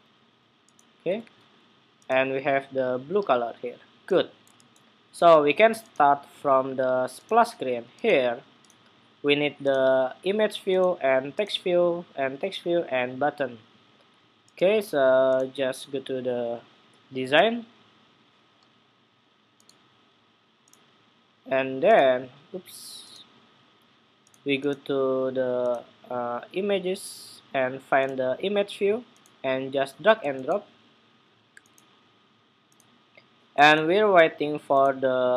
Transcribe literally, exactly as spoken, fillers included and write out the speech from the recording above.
Okay, and we have the blue color here. Good. So we can start from the splash screen. Here we need the image view and text view and text view and button. Okay, so just go to the design, and then oops we go to the uh, images and find the image view and just drag and drop, and we're waiting for the